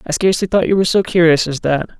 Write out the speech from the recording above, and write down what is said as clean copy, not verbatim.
I scarcely thought you were so curious as that.